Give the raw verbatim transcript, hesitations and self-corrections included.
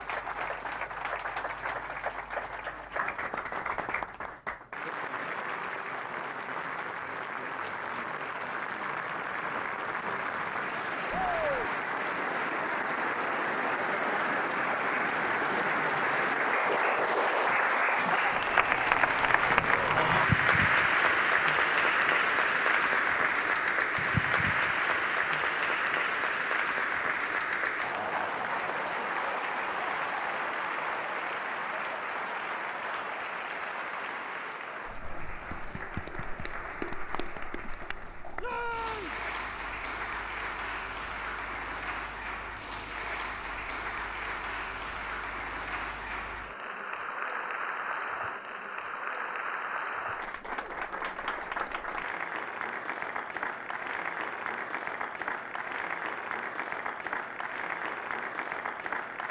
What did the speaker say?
(no speech)